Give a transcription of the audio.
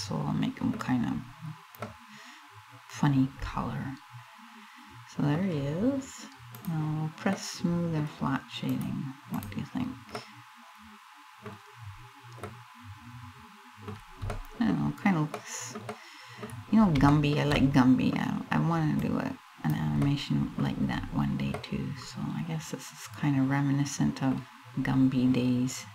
So I'll make him kind of funny color. So there he is. Now we'll press smooth and flat shading. What do you think? I don't know, kind of looks, you know, Gumby. I like Gumby. I want to do an animation like that one day too. So I guess this is kind of reminiscent of Gumby days.